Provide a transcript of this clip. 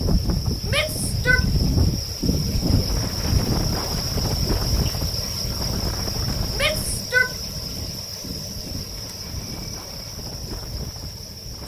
(no speech)